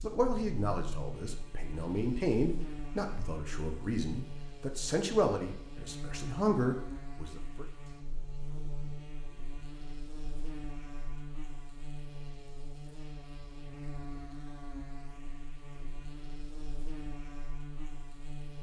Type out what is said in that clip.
But while he acknowledged all this, Paganel maintained, not without a show of reason, that sensuality, and especially hunger, was the first.